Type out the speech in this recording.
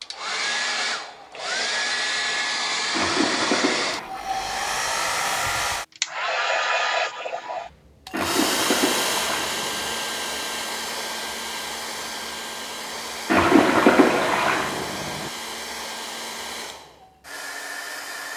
(no speech)